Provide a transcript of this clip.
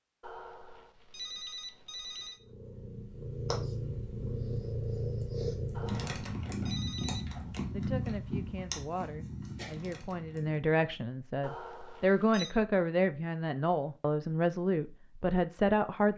They took in a few cans of water. Adhere pointed in their direction and said, "They were going to cook over there behind that knoll, fellows and resolute, but had set out hardly